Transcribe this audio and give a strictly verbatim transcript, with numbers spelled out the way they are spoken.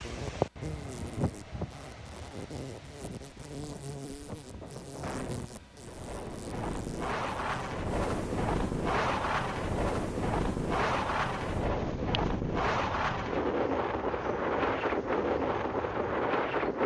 (no speech)